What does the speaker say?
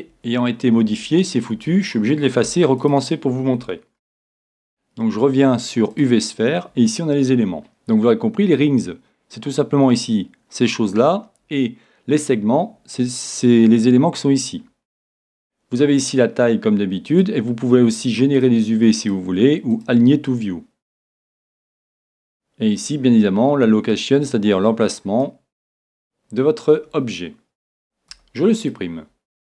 ayant été modifiés, c'est foutu, je suis obligé de l'effacer et recommencer pour vous montrer. Donc je reviens sur UV Sphere, et ici on a les éléments. Donc vous l'aurez compris, les rings, c'est tout simplement ici ces choses-là, et les segments, c'est les éléments qui sont ici. Vous avez ici la taille comme d'habitude, et vous pouvez aussi générer des UV si vous voulez, ou aligner to view. Et ici, bien évidemment, la location, c'est-à-dire l'emplacement de votre objet. Je le supprime.